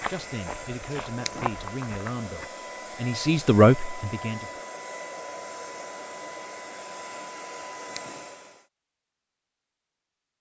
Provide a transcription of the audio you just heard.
Just then it occurred to Map D to ring the alarm bell, and he seized the rope and began to...